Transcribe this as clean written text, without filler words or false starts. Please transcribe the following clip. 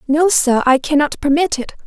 No, sir, I cannot permit it.